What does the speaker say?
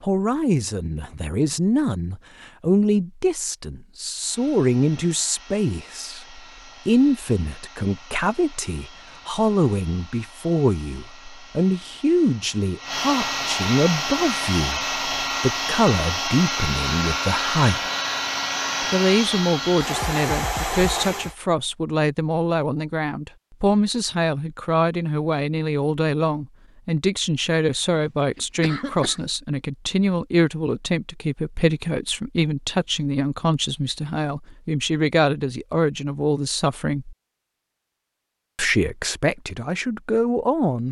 Horizon there is none, only distance soaring into space. Infinite concavity hollowing before you, and hugely arching above you, the colour deepening with the height. The leaves were more gorgeous than ever. The first touch of frost would lay them all low on the ground. Poor Mrs. Hale had cried in her way nearly all day long, and Dixon showed her sorrow by extreme crossness and a continual irritable attempt to keep her petticoats from even touching the unconscious Mr. Hale, whom she regarded as the origin of all this suffering. She expected I should go on,